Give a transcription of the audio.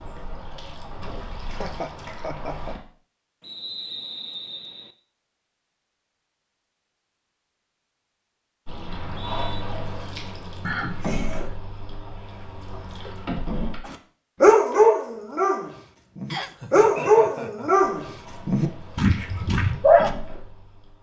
(no speech)